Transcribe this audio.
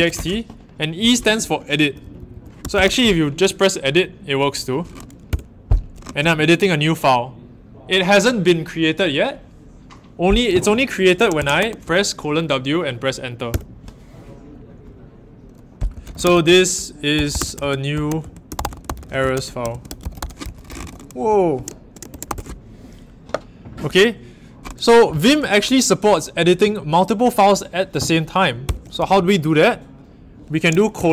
txt, and E stands for edit. So actually if you just press edit, it works too. And I'm editing a new file. It hasn't been created yet. It's only created when I press :W and press enter. So this is a new errors file. Whoa. Okay, so Vim actually supports editing multiple files at the same time. So how do we do that? We can do